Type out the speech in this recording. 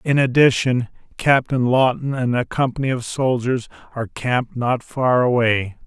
In addition, Captain Lawton and a company of soldiers are camped not far away.